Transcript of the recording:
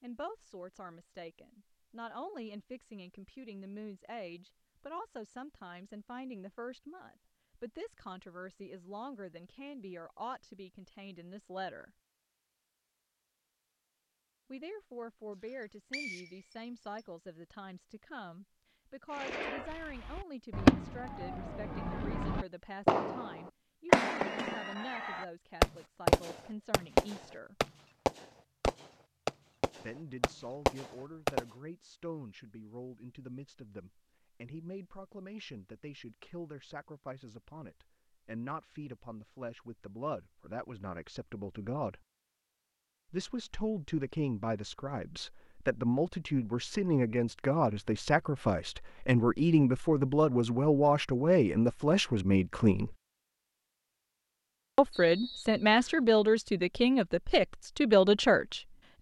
and both sorts are mistaken, not only in fixing and computing the moon's age, but also sometimes in finding the first month. But this controversy is longer than can be or ought to be contained in this letter. We therefore forbear to send you these same cycles of the times to come, because, desiring only to be instructed respecting the reason for the passing time, you have enough of those Catholic cycles concerning Easter. Then did Saul give order that a great stone should be rolled into the midst of them, and he made proclamation that they should kill their sacrifices upon it, and not feed upon the flesh with the blood, for that was not acceptable to God. This was told to the king by the scribes, that the multitude were sinning against God as they sacrificed, and were eating before the blood was well washed away, and the flesh was made clean. Alfred sent master builders to the king of the Picts to build a church.